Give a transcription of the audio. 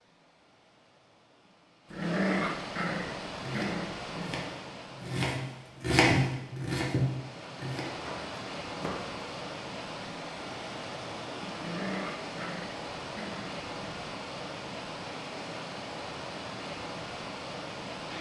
(no speech)